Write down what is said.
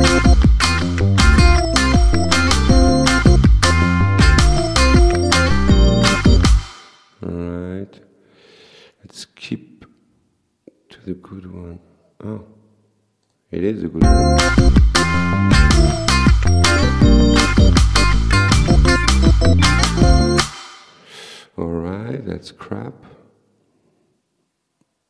Alright, let's keep to the good one. Oh, it is a good one. Alright, that's crap.